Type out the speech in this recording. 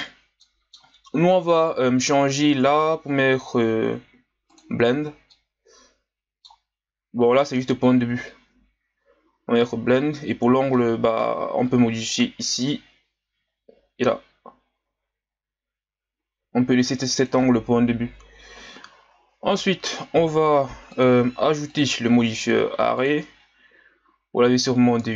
Nous on va changer là pour mettre blend. Bon là c'est juste pour un début. On va mettre blend et pour l'angle bah on peut modifier ici et là. On peut laisser cet angle pour un début. Ensuite on va ajouter le modifieur array. Vous l'avez sûrement déjà